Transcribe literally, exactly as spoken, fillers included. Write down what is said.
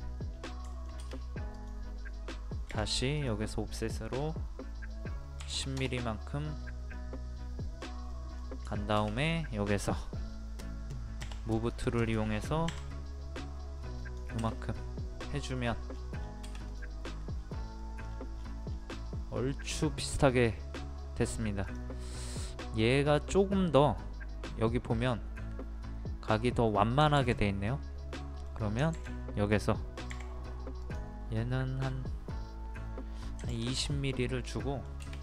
다시 여기서 옵셋으로 십 밀리미터만큼 간 다음에 여기서 무브 툴을 이용해서 이만큼 해주면 얼추 비슷하게 됐습니다. 얘가 조금 더 여기 보면 각이 더 완만하게 돼 있네요. 그러면 여기서 얘는 한 이십 밀리미터를 주고